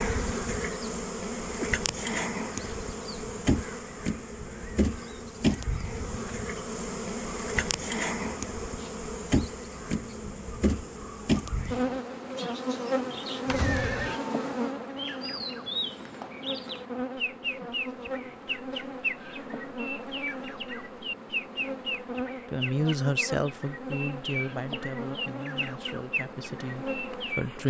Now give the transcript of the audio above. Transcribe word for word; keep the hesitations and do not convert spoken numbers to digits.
To amuse herself, a good deal by developing a natural capacity for dreaming.